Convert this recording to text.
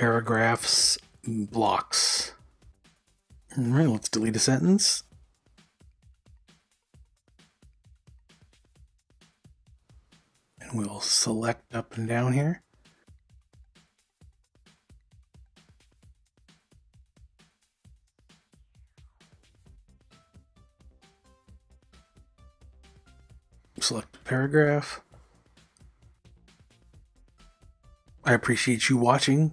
paragraphs, blocks. All right, let's delete a sentence. And we'll select up and down here. Select a paragraph. I appreciate you watching.